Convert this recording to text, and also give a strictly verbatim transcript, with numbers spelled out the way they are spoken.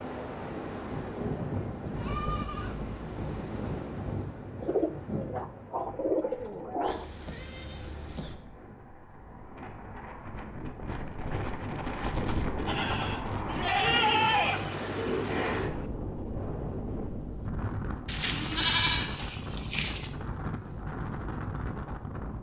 (no speech)